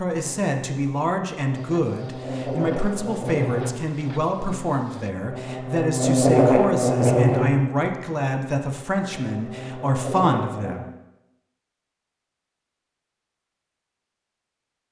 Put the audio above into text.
is said to be large and good, and my principal favorites can be well performed there, that is to say choruses, and I am right glad that the Frenchmen are fond of them.